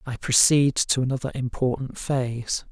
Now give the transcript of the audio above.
I proceed to another important phase.